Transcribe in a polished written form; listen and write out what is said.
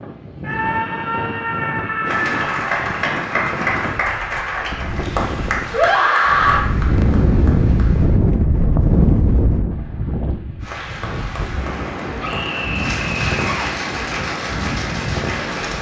(no speech)